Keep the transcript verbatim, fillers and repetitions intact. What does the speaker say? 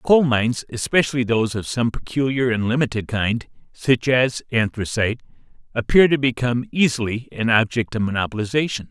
Coal mines, especially those of some peculiar and limited kind, such as anthracite, appear to become easily an object of monopolization.